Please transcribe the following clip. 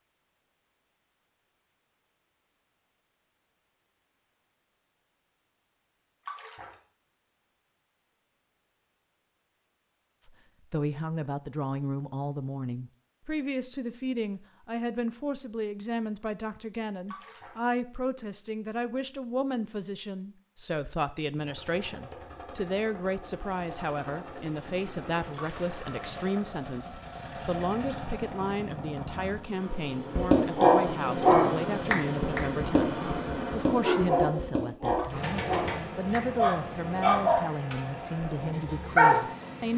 though he hung about the drawing-room all the morning. Previous to the feeding, I had been forcibly examined by Dr. Gannon, I protesting that I wished a woman physician. So thought the administration. To their great surprise, however, in the face of that reckless and extreme sentence, the longest picket line of the entire campaign formed at the White House in the late afternoon of November 10th. Of course she had done so at that time, but nevertheless her manner of telling them had seemed to him to be clear.